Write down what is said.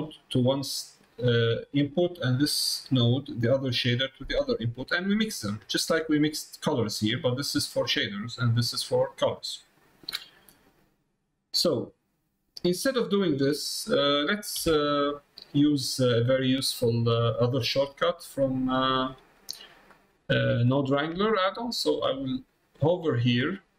to one input and this node, the other shader, to the other input, and we mix them, just like we mixed colors here, but this is for shaders and this is for colors. So instead of doing this, let's use a very useful other shortcut from Node Wrangler add-on. So I will hover here